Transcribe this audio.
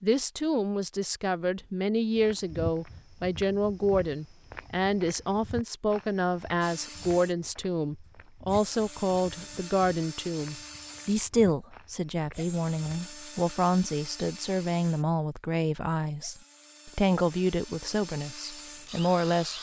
This tomb was discovered many years ago by General Gordon and is often spoken of as Gordon's tomb, also called the Garden Tomb. "Be still," said Jaffee warningly, while Phronsie stood surveying them all with grave eyes. Tangle viewed it with soberness, and more or less